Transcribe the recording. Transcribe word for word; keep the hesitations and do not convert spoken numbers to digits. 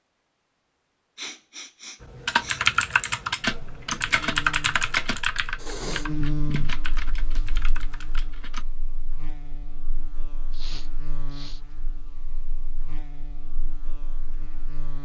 (no speech)